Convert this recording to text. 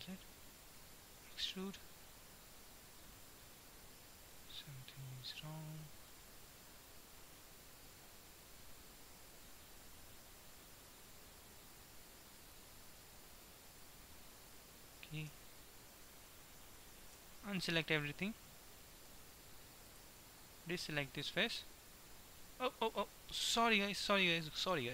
Okay. Extrude. Something is wrong. Okay. Unselect everything. Deselect this face. Oh, sorry guys.